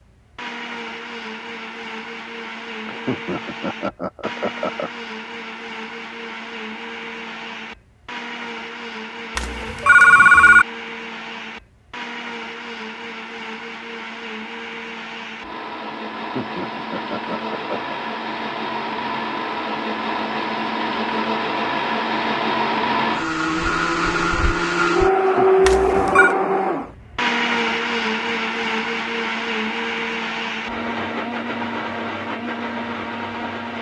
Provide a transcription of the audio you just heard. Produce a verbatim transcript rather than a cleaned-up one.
(no speech)